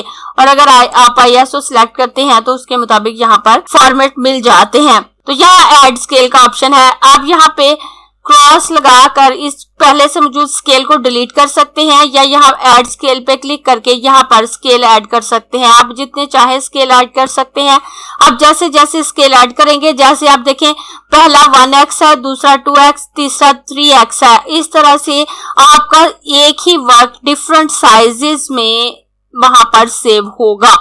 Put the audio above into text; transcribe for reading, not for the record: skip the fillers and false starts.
और अगर आप ISO सिलेक्ट करते हैं तो उसके मुताबिक यहाँ पर फॉर्मेट मिल जाते हैं। तो यहाँ ऐड स्केल का ऑप्शन है, आप यहाँ पे क्रॉस लगाकर इस पहले से मौजूद स्केल को डिलीट कर सकते हैं या यहाँ ऐड स्केल पे क्लिक करके यहाँ पर स्केल ऐड कर सकते हैं। आप जितने चाहे स्केल ऐड कर सकते हैं। आप जैसे जैसे स्केल ऐड करेंगे, जैसे आप देखें पहला 1x है, दूसरा 2x, तीसरा 3x है, इस तरह से आपका एक ही वर्क डिफरेंट साइजेस में वहां पर सेव होगा।